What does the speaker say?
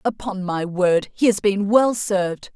Upon my word, he has been well served.